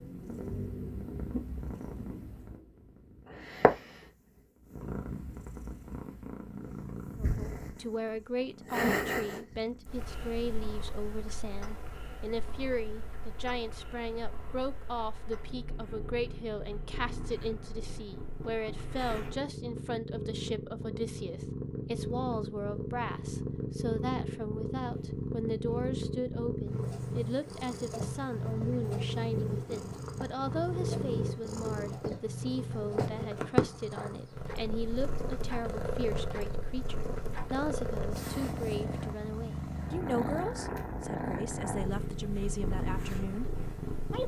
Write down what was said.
To where a great olive tree bent its gray leaves over the sand. In a fury, the giant sprang up, broke off the peak of a great hill, and cast it into the sea, where it fell just in front of the ship of Odysseus. Its walls were of brass, so that from without, when the doors stood open, it looked as if the sun or moon were shining within. But although his face was marred with the sea foam that had crusted on it, and he looked a terrible, fierce, great creature, Nausicaa was too brave to run away. "You know, girls," said Grace as they left the gymnasium that afternoon, "I